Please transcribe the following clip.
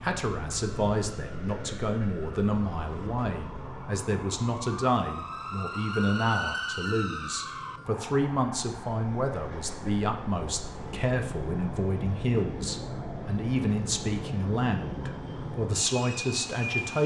Hatteras advised them not to go more than a mile away, as there was not a day, nor even an hour, to lose. For 3 months of fine weather was the utmost careful in avoiding hills, and even in speaking aloud, for the slightest agitation